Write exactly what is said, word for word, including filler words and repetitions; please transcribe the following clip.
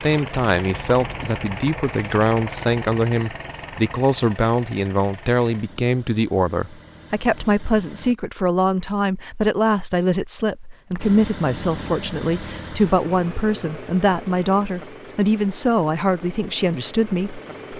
same time, he felt that the deeper the ground sank under him, the closer bound he involuntarily became to the order. I kept my pleasant secret for a long time, but at last I let it slip, and committed myself, fortunately, to but one person, and that my daughter. And even so, I hardly think she understood me.